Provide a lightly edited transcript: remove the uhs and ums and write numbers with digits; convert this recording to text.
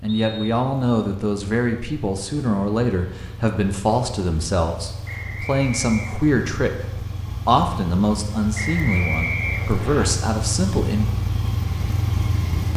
And yet we all know that those very people, sooner or later, have been false to themselves, playing some queer trick, often the most unseemly one, perverse out of simple